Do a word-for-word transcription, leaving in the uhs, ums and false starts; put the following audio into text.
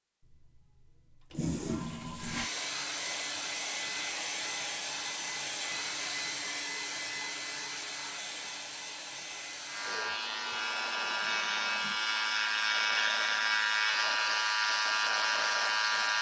(no speech)